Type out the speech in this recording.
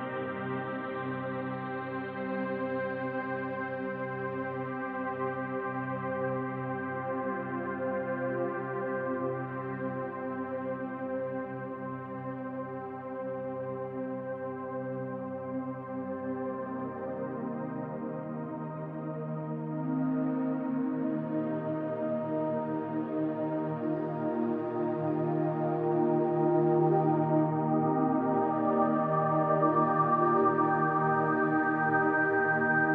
(no speech)